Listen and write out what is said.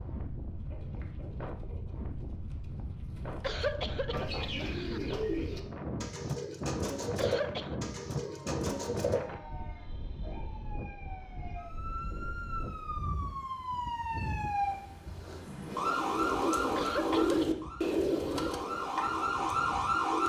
(no speech)